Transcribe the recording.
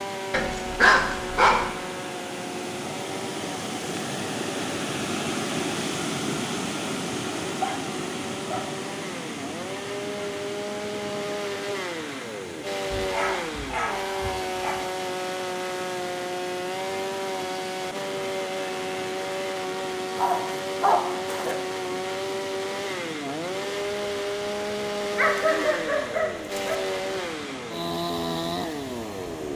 (no speech)